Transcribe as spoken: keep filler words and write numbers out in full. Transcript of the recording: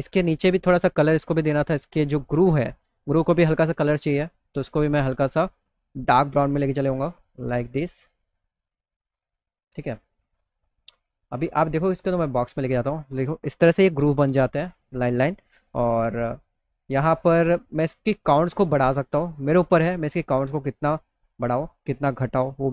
इसके नीचे भी थोड़ा सा कलर इसको भी देना था। इसके जो ग्रू है, ग्रू को भी हल्का सा कलर चाहिए, तो उसको भी मैं हल्का सा डार्क ब्राउन में लेके चलूँगा लाइक दिस। ठीक है, अभी आप देखो इसको तो मैं बॉक्स में लेके जाता हूँ। देखो इस तरह से ये ग्रूव बन जाते हैं लाइन लाइन। और यहाँ पर मैं इसकी काउंट्स को बढ़ा सकता हूँ, मेरे ऊपर है मैं इसके काउंट्स को कितना बढ़ाऊँ कितना घटाऊँ वो